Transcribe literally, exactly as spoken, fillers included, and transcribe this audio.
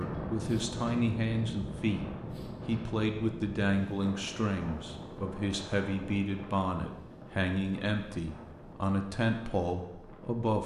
With his tiny hands and feet, he played with the dangling strings of his heavy beaded bonnet, hanging empty on a tent pole above